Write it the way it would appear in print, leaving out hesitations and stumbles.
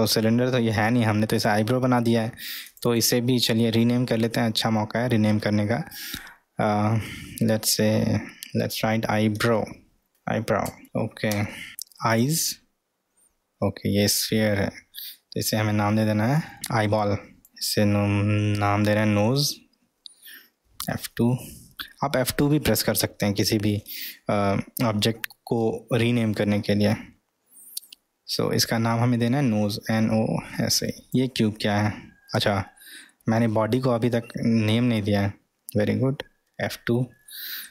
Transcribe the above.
तो सिलेंडर तो ये है नहीं, हमने तो इसे आईब्रो बना दिया है, तो इसे भी चलिए रीनेम कर लेते हैं। अच्छा मौका है रीनेम करने का। Let's write eyebrow. Okay, eyes. Okay, ये स्फीयर है तो इसे हमें नाम दे देना है आईबॉल। इसे नाम दे रहे हैं नोज़। F2, आप F2 भी प्रेस कर सकते हैं किसी भी ऑब्जेक्ट को रीनेम करने के लिए। सो इसका नाम हमें देना है नोज़, NOS। ये क्यूब क्या है? अच्छा, मैंने बॉडी को अभी तक नेम नहीं दिया है। Very good, F2।